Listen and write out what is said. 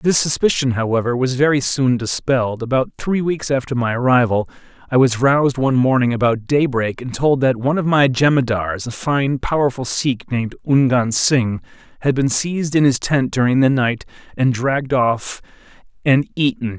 This suspicion, however, was very soon dispelled. About 3 weeks after my arrival, I was roused one morning about daybreak and told that one of my jemadars, a fine, powerful Sikh named Ungan Singh, had been seized in his tent during the night and dragged off and eaten.